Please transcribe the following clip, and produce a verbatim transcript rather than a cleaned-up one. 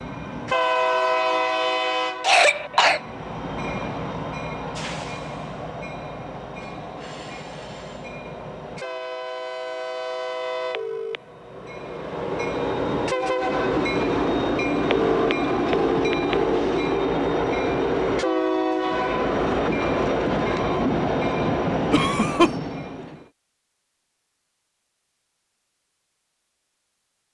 (no speech)